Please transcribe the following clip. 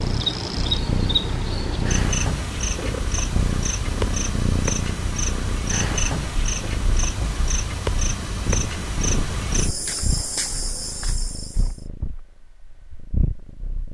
(no speech)